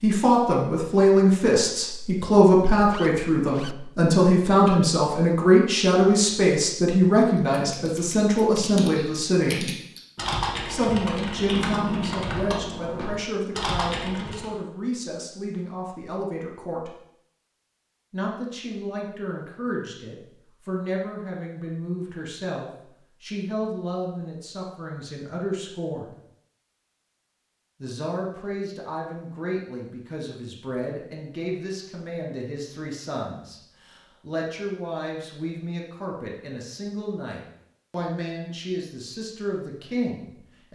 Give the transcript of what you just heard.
He fought them with flailing fists. He clove a pathway through them, until he found himself in a great shadowy space that he recognized as the central assembly of the city. Suddenly, Jim found himself wedged by the pressure of the crowd into a sort of recess leading off the elevator court. Not that she liked or encouraged it, for never having been moved herself, she held love and its sufferings in utter scorn. The Tsar praised Ivan greatly because of his bread and gave this command to his 3 sons. Let your wives weave me a carpet in a single night. Why, man, she is the sister of the king,